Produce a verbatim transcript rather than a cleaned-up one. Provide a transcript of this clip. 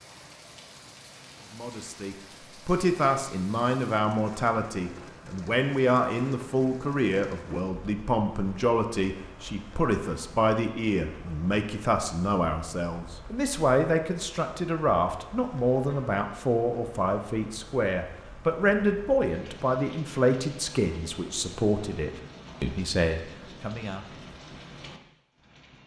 Modesty putteth us in mind of our mortality, and when we are in the full career of worldly pomp and jollity, she putteth us by the ear, and maketh us know ourselves. In this way they constructed a raft not more than about four or five feet square, but rendered buoyant by the inflated skins which supported it. He said, coming up.